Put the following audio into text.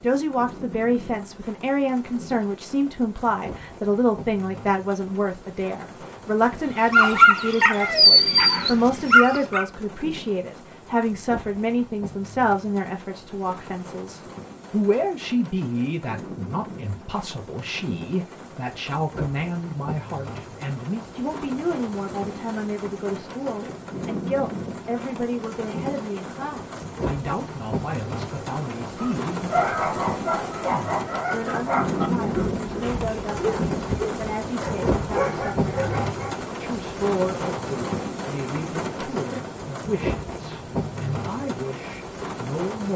Josie walked the very fence with an airy unconcern which seemed to imply that a little thing like that wasn't worth a dare. Reluctant admiration greeted her exploit, for most of the other girls could appreciate it, having suffered many things themselves in their efforts to walk fences. Whoe'er she be, that not impossible she, that shall command my heart and me. She won't be new anymore by the time I'm able to go to school. And Gil, everybody will get ahead of me in class. I doubt not whiles that thou may see. You're an unlucky child, there's no doubt about that. But as you say, you have to suffer now. True store of good may leave it poor of wishes, and I wish no more.